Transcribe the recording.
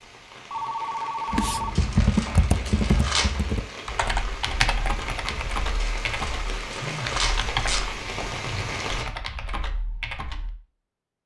(no speech)